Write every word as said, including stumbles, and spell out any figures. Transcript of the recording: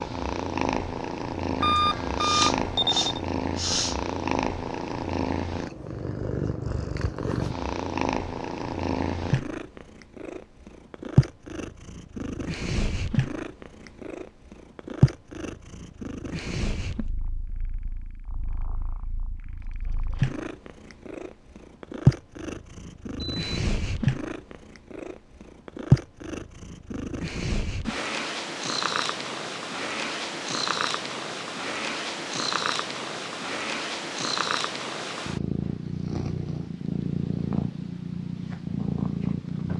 (no speech)